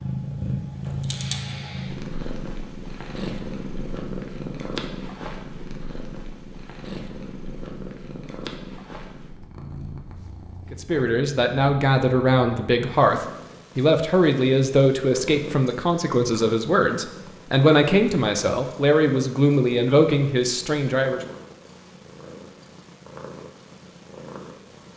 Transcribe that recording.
Conspirators that now gathered around the big hearth. He left hurriedly as though to escape from the consequences of his words, and when I came to myself, Larry was gloomily invoking his strange Irish